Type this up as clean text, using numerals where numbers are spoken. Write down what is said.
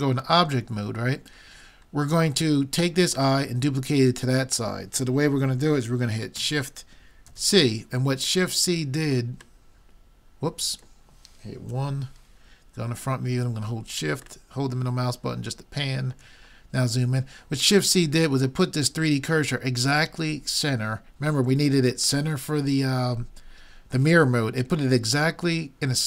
go into object mode, right? We're going to take this eye and duplicate it to that side. So the way we're going to do it is we're going to hit Shift C, and what Shift C did, whoops, hit 1, go on the front view, and I'm going to hold Shift, hold the middle mouse button just to pan. Now zoom in. What Shift C did was it put this 3D cursor exactly center. Remember, we needed it center for the mirror mode. It put it exactly in the